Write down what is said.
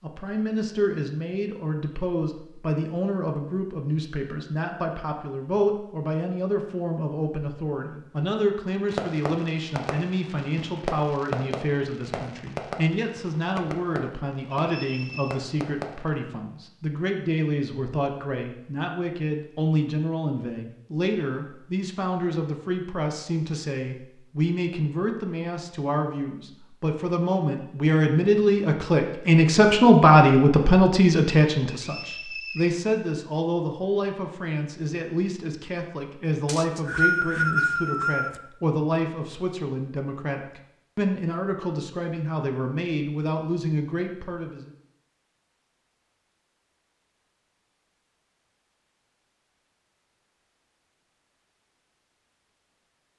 A prime minister is made or deposed by the owner of a group of newspapers, not by popular vote or by any other form of open authority. Another clamors for the elimination of enemy financial power in the affairs of this country, and yet says not a word upon the auditing of the secret party funds. The great dailies were thought great, not wicked, only general and vague. Later, these founders of the free press seem to say, "We may convert the mass to our views, but for the moment, we are admittedly a clique, an exceptional body with the penalties attaching to such." They said this although the whole life of France is at least as Catholic as the life of Great Britain is plutocratic, or the life of Switzerland democratic. Even an article describing how they were made without losing a great part of his